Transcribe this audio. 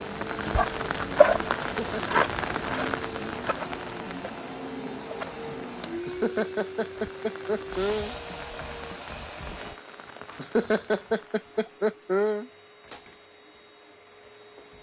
(no speech)